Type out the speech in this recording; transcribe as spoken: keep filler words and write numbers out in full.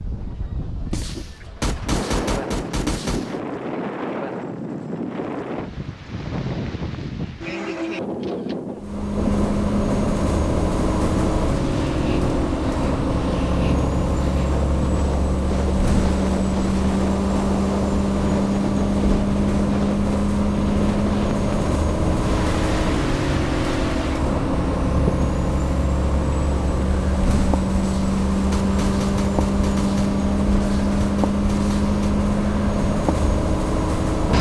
(no speech)